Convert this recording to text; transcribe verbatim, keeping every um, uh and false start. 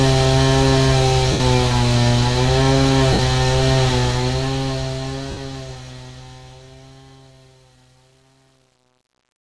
(no speech)